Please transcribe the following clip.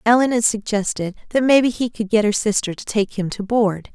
Ellen had suggested that maybe he could get her sister to take him to board.